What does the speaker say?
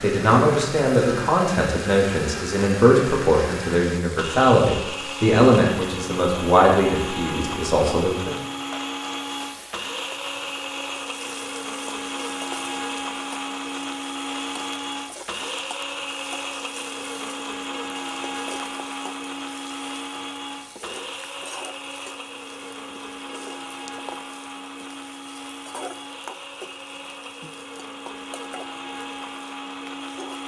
They did not understand that the content of notions is in inverse proportion to their universality. The element which is the most widely diffused is also the truth.